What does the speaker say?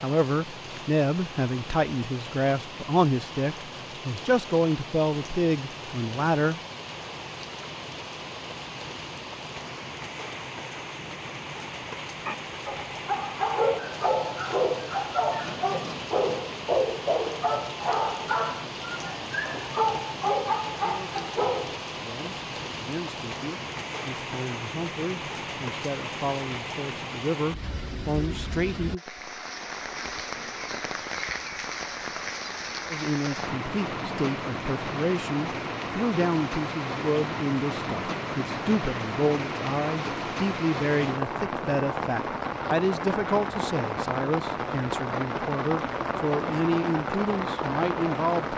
However, Neb, having tightened his grasp on his stick, was just going to fell the pig when the latter, again speaking, this time the hunter, instead of following the course of the river, plunged straight into in a complete state of perspiration, threw down the pieces of wood in disgust. It stupidly rolled its eyes, deeply buried in a thick bed of fat. "That is difficult to say, Cyrus," answered the reporter, "for any imprudence might involve